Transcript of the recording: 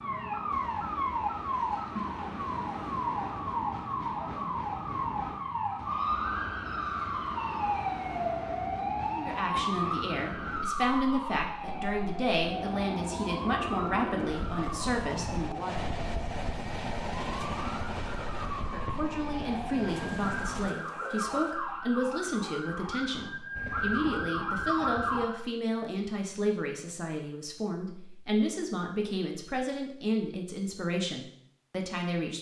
Action of the air is found in the fact that during the day, the land is heated much more rapidly on its surface than the water. Cordially and freely about the slave, he spoke and was listened to with attention. Immediately, the Philadelphia Female Anti-Slavery Society was formed, and Mrs. Mott became its president and its inspiration. By the time they reached